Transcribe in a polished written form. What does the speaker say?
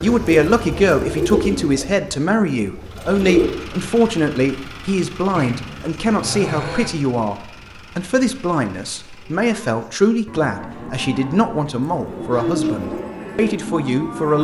You would be a lucky girl if he took into his head to marry you. Only, unfortunately, he is blind and cannot see how pretty you are. And for this blindness, Maya felt truly glad, as she did not want a mole for a husband. Waited for you for a